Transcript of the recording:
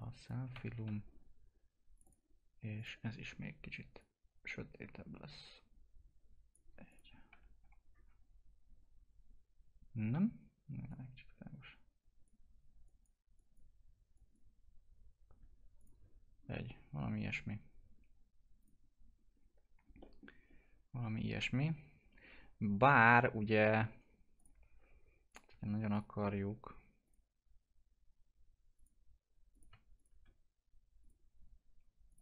A Selfilum, és ez is még kicsit sötétebb lesz. Nem? Nem, kicsit világos. Valami ilyesmi. Valami ilyesmi. Bár ugye nagyon akarjuk.